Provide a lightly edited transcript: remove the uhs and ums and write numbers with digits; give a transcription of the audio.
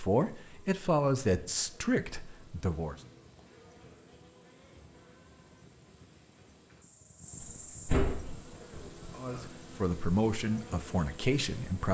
Therefore, it follows that strict divorce. For the promotion of fornication in